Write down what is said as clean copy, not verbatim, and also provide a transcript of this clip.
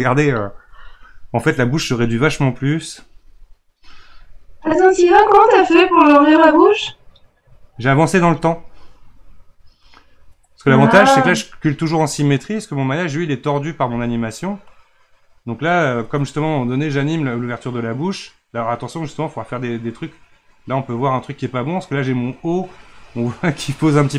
Regardez, en fait la bouche se réduit vachement plus. Attends Sylvain, comment t'as fait pour ouvrir la bouche? J'ai avancé dans le temps. Parce que l'avantage c'est que là je calcule toujours en symétrie, parce que mon maillage lui il est tordu par mon animation. Donc là, comme justement à un moment donné j'anime l'ouverture de la bouche, alors attention justement il faudra faire des trucs. Là on peut voir un truc qui est pas bon, parce que là j'ai mon haut, on voit qu'il pose un petit peu.